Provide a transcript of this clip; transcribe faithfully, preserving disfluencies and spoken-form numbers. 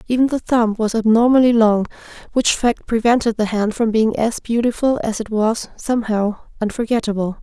Even the thumb was abnormally long, which fact prevented the hand from being as beautiful as it was, somehow, unforgettable.